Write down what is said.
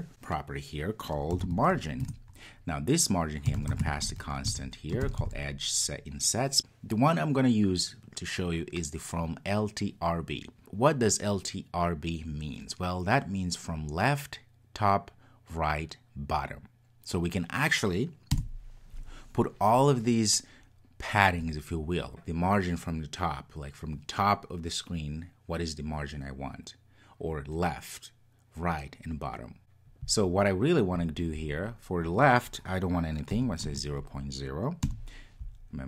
property here called margin. Now this margin here, I'm going to pass a constant here called edge set in sets. The one I'm going to use to show you is the from LTRB. What does LTRB means? Well, that means from left, top, right, bottom. So we can actually put all of these paddings, if you will, the margin from the top, like from the top of the screen, what is the margin I want? Or left, right, and bottom. So what I really want to do here, for the left, I don't want anything. I say 0.0. I'm going to